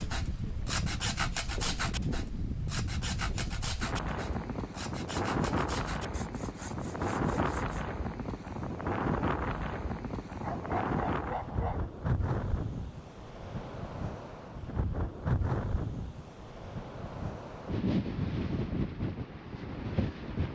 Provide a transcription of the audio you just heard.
(no speech)